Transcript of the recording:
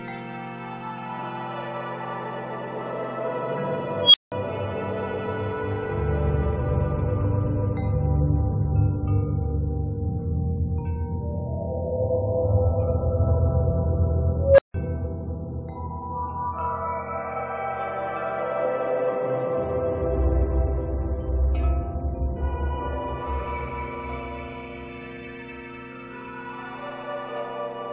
(no speech)